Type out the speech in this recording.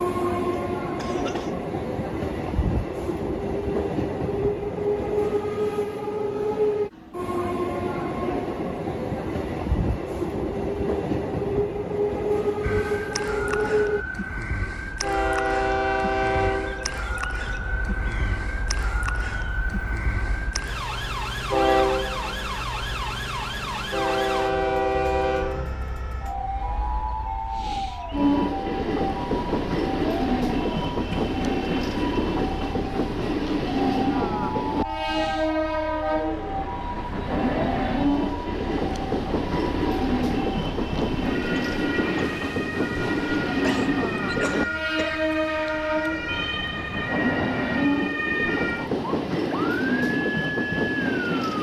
(no speech)